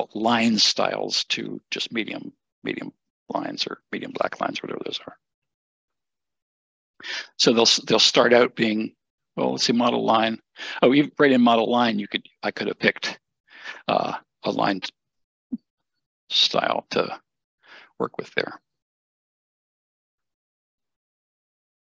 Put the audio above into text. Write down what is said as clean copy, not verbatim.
line styles to just medium lines or medium black lines, whatever those are. So they'll start out being, well, let's see, model line. Oh, even right in model line, I could have picked a line style to work with there.